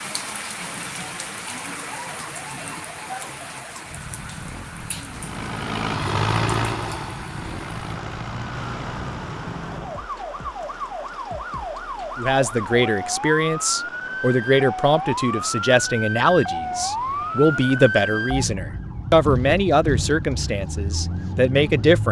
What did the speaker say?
Who has the greater experience or the greater promptitude of suggesting analogies will be the better reasoner. Cover many other circumstances that make a difference